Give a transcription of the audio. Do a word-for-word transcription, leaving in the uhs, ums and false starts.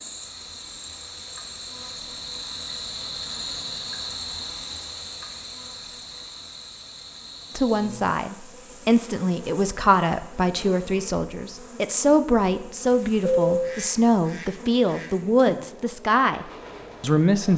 To one side. Instantly it was caught up by two or three soldiers. It's so bright, so beautiful, the snow, the field, the woods, the sky. I was remiss in